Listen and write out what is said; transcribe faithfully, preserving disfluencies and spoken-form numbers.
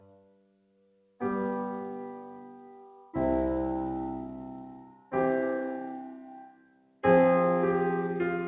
(no speech)